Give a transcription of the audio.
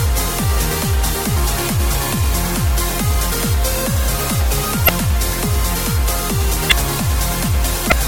(no speech)